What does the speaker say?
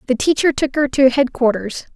The teacher took her to headquarters.